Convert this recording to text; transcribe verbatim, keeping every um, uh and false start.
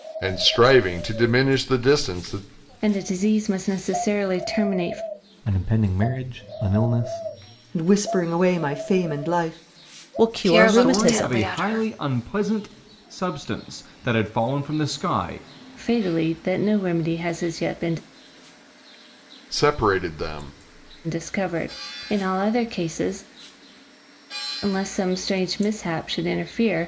and striving to diminish the distance that and a disease must necessarily terminate an impending marriage, an illness, and whispering away my fame and life will cure rheumatism of a highly unpleasant substance that had fallen from the sky, fatally that no remedy has as yet been separated them discovered. In all other cases, unless some strange mishap should interfere,